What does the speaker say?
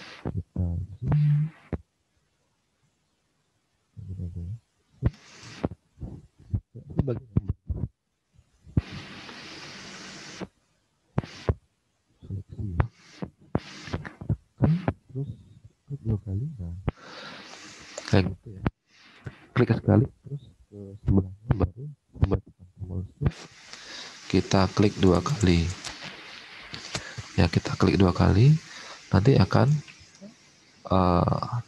seleksi ya. Kan terus klik 2 kali, nah kayak gitu ya, klik sekali terus ke sebelahnya baru tekan tombol shift, kita klik 2 kali ya, kita klik 2 kali nanti akan